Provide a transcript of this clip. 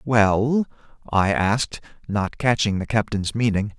"Well?" I asked, not catching the captain's meaning.